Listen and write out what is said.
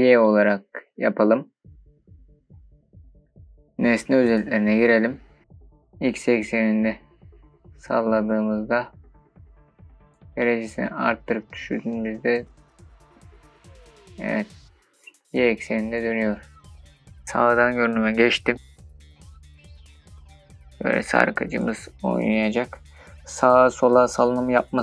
Y olarak yapalım. Nesne özelliklerine girelim. X ekseninde salladığımızda derecesini arttırıp düşürdüğümüzde evet Y ekseninde dönüyor. Sağdan görünüme geçtim. Böyle sarkıcımız oynayacak. Sağa sola salınım yapması